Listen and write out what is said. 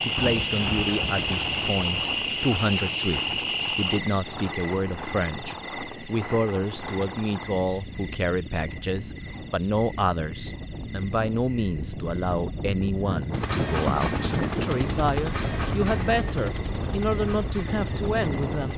He placed on duty at this point 200 Swiss, who did not speak a word of French, with orders to admit all who carried packages, but no others, and by no means to allow anyone to go out. "To the contrary, sire, you had better, in order not to have to end with them.